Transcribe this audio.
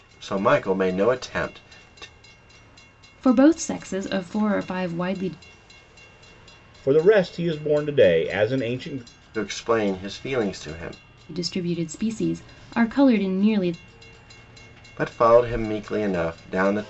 So Michael made no attempt. For both sexes of 4 or 5 widely... For the rest, he is born today as an ancient... To explain his feelings to him. Distributed species are colored in nearly... But followed him meekly enough down the...